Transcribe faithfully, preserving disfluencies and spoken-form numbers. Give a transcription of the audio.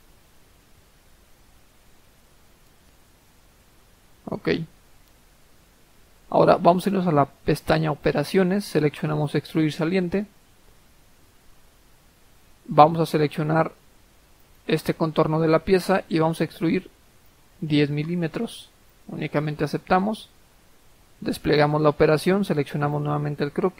Ok. Ahora vamos a irnos a la pestaña Operaciones, seleccionamos Extruir Saliente. Vamos a seleccionar este contorno de la pieza y vamos a extruir diez milímetros. Únicamente aceptamos. Desplegamos la operación, seleccionamos nuevamente el croquis.